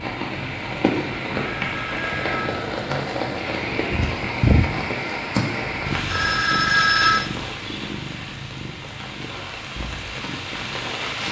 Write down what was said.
(no speech)